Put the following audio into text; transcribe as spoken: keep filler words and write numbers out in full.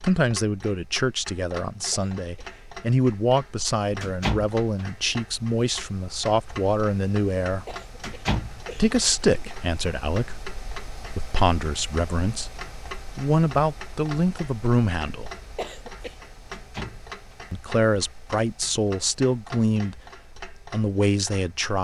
Sometimes they would go to church together on Sunday, and he would walk beside her and revel in her cheeks moist from the soft water and the new air. "Take a stick," answered Alec, with ponderous reverence. "One about the length of a broom handle." And Clara's bright soul still gleamed on the ways they had tried.